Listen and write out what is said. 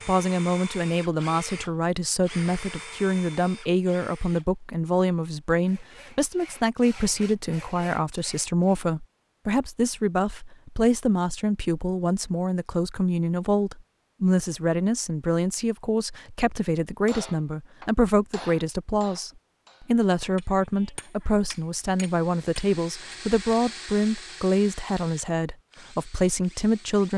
pausing a moment to enable the master to write his certain method of curing the dumb ager upon the book and volume of his brain, Mr. McSnagley proceeded to inquire after Sister Morpher. Perhaps this rebuff placed the master and pupil once more in the close communion of old. Melissa's readiness and brilliancy, of course, captivated the greatest number and provoked the greatest applause. In the latter apartment, a person was standing by one of the tables with a broad-brimmed, glazed hat on his head, of placing timid children